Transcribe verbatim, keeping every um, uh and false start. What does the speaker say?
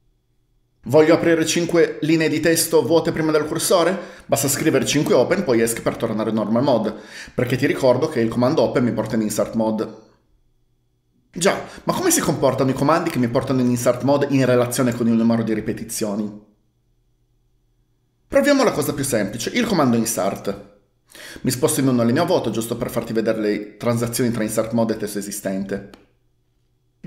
Voglio aprire cinque linee di testo vuote prima del cursore? Basta scrivere cinque open, poi esc per tornare in normal mode, perché ti ricordo che il comando open mi porta in insert mode. Già, ma come si comportano i comandi che mi portano in insert mode in relazione con il numero di ripetizioni? Proviamo la cosa più semplice, il comando insert. Mi sposto in una linea vuota giusto per farti vedere le transazioni tra insert mode e testo esistente.